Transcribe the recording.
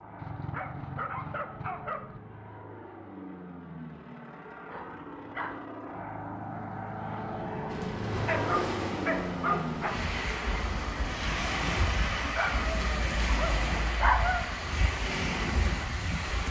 (no speech)